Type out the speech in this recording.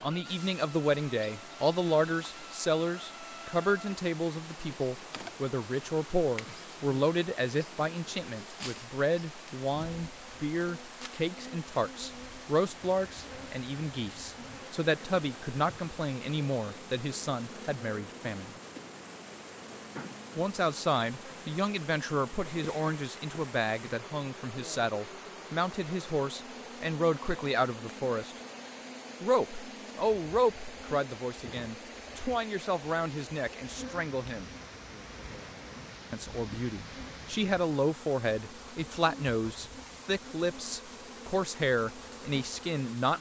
On the evening of the wedding day, all the larders, cellars, cupboards, and tables of the people, whether rich or poor, were loaded as if by enchantment with bread, wine, beer, cakes and tarts, roast larks, and even geese, so that Tubby could not complain any more that his son had married Famine. Once outside, the young adventurer put his oranges into a bag that hung from his saddle, mounted his horse, and rode quickly out of the forest. "Rope! Oh, rope!" cried the voice again. "Twine yourself round his neck and strangle him." Or beauty. She had a low forehead, a flat nose, thick lips, coarse hair, and a skin not